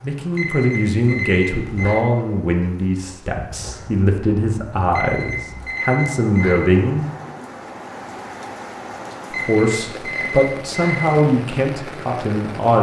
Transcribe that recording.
Making for the museum gate with long, windy steps, he lifted his eyes. Handsome building. Of course, but somehow you can't cotton on